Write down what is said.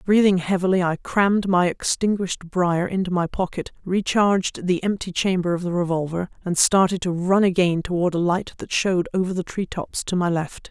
Breathing heavily, I crammed my extinguished briar into my pocket, recharged the empty chamber of the revolver, and started to run again toward a light that showed over the treetops to my left.